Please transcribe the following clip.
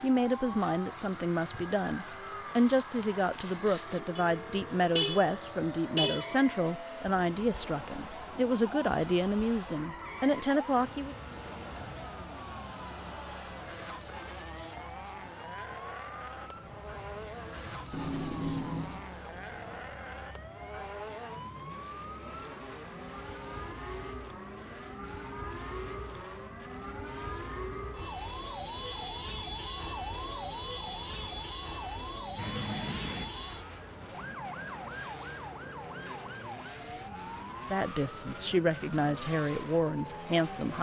he made up his mind that something must be done, and just as he got to the brook that divides Deep Meadows West from Deep Meadows Central, an idea struck him. It was a good idea and amused him, and at 10 o'clock he would... That distance, she recognized Harriet Warren's handsome,